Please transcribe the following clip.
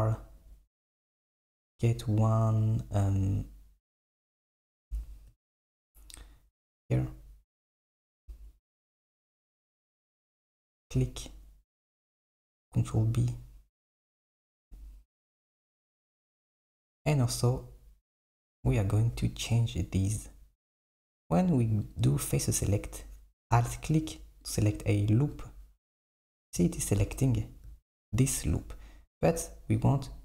get one here, click, Control B, and also we are going to change these. When we do face select, Alt click to select a loop, see it is selecting this loop, but we want